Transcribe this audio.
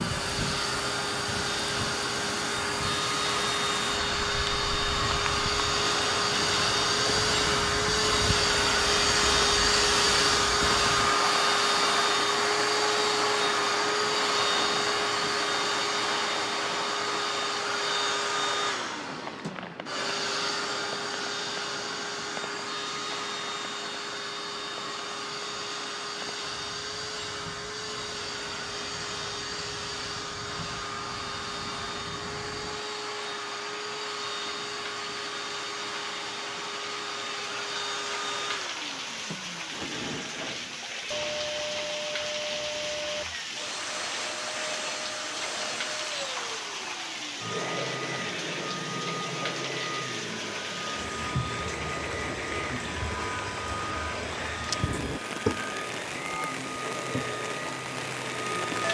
(no speech)